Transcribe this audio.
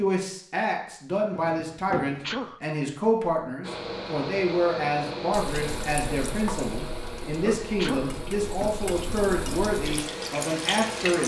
acts done by this tyrant and his co-partners, for they were as barbarous as their principal, in this kingdom, this also occurs worthy of an after